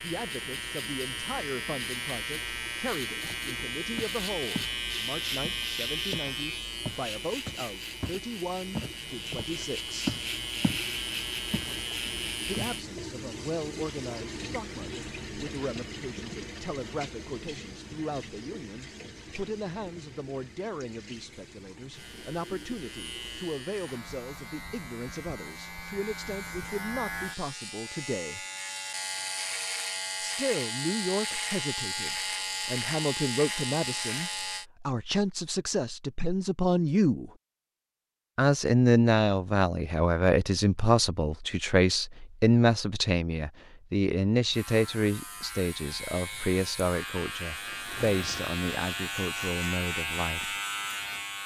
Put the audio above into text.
The advocates of the entire funding project carried it in Committee of the Whole, March 9, 1790, by a vote of 31 to 26. The absence of a well-organized stock market, with the ramifications of telegraphic quotations throughout the Union, put in the hands of the more daring of these speculators an opportunity to avail themselves of the ignorance of others to an extent which would not be possible today. Still, New York hesitated, and Hamilton wrote to Madison, "Our chance of success depends upon you." As in the Nile Valley, however, it is impossible to trace in Mesopotamia the initiatory stages of prehistoric culture based on the agricultural mode of life.